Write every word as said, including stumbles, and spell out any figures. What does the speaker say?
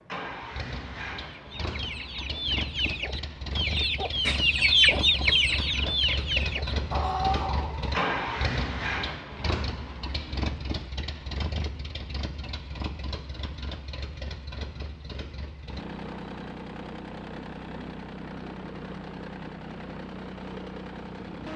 (no speech)